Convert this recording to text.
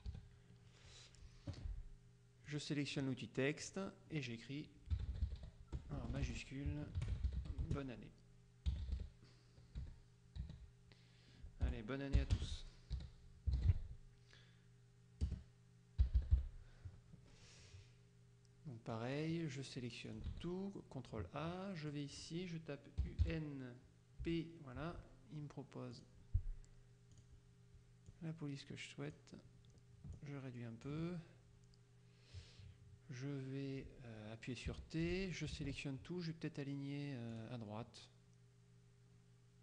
Je sélectionne l'outil texte et j'écris en majuscule bonne année. Allez, bonne année à tous. Donc pareil, je sélectionne tout, CTRL A, je vais ici, je tape UNP, voilà, il me propose la police que je souhaite, je réduis un peu, je vais appuyer sur T, je sélectionne tout, je vais peut-être aligner à droite.